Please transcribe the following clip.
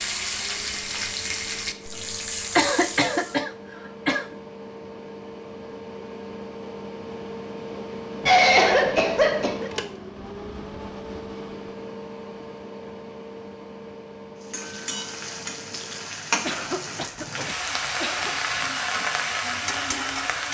(no speech)